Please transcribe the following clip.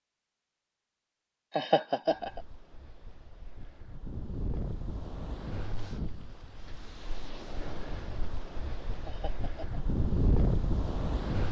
(no speech)